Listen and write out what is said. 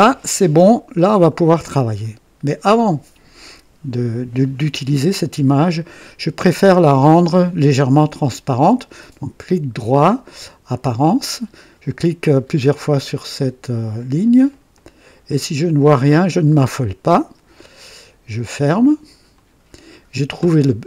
Ah, c'est bon, là on va pouvoir travailler. Mais avant d'utiliser cette image, je préfère la rendre légèrement transparente. Donc clic droit, apparence, je clique plusieurs fois sur cette ligne, et si je ne vois rien, je ne m'affole pas, je ferme, j'ai trouvé